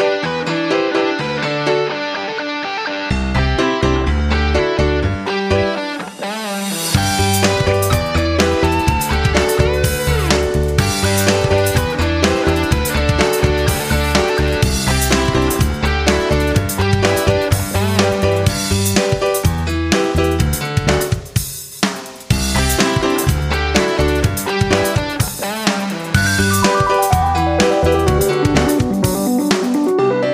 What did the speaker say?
(no speech)